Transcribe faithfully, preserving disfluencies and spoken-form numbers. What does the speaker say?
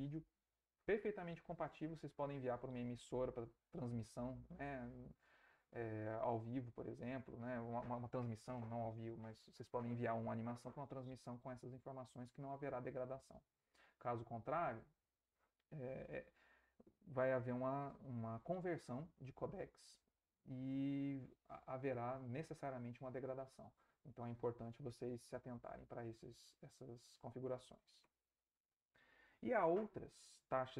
vídeo perfeitamente compatível, vocês podem enviar para uma emissora para transmissão, né, é, ao vivo, por exemplo, né, uma, uma transmissão, não ao vivo, mas vocês podem enviar uma animação para uma transmissão com essas informações que não haverá degradação. Caso contrário, é, vai haver uma, uma conversão de codecs e haverá necessariamente uma degradação. Então é importante vocês se atentarem para esses, essas configurações. E há outras taxas